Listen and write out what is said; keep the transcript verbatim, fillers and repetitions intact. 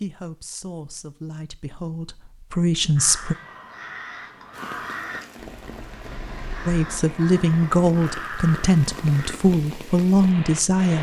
He hopes source of light behold, Parisian spring. Waves of living gold, contentment full, for long desire.